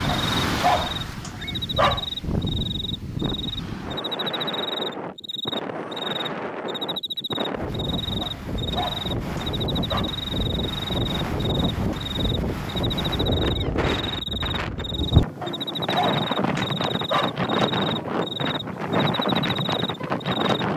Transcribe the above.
(no speech)